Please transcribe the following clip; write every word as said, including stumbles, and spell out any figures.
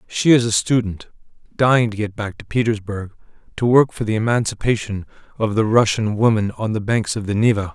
She is a student, dying to get back to Petersburg to work for the emancipation of the Russian woman on the banks of the Neva.